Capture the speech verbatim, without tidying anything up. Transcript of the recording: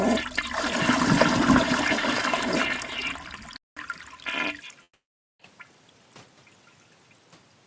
(no speech)